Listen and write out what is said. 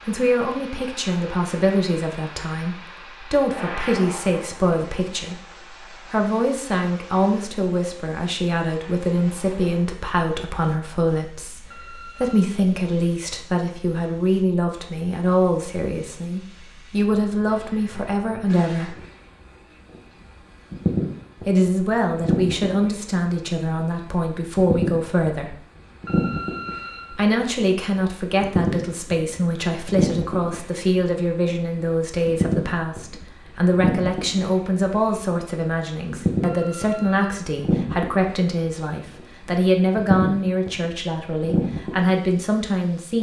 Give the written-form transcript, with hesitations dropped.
Since we are only picturing the possibilities of that time, don't for pity's sake spoil the picture. Her voice sank almost to a whisper as she added with an incipient pout upon her full lips, "Let me think at least that if you had really loved me at all seriously, you would have loved me forever and ever. It is as well that we should understand each other on that point before we go further. I naturally cannot forget that little space in which I flitted across the field of your vision in those days of the past, and the recollection opens up all sorts of imaginings, that a certain laxity had crept into his life, that he had never gone near a church latterly, and had been sometimes seen